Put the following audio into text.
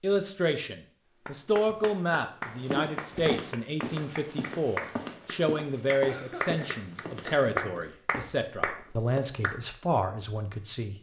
Illustration: historical map of the United States in 1854, showing the various extensions of territory, etc. The landscape as far as one could see.